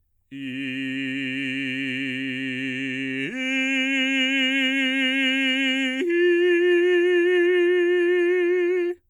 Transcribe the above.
(no speech)